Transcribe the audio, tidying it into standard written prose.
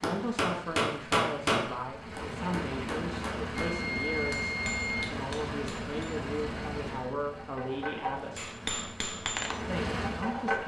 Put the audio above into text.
Windows Software and Trials by some leaders in recent years, and I will be explaining to you how to work a leading Abbas.